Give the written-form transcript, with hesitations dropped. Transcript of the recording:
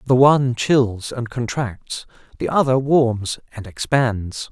The one chills and contracts, the other warms and expands.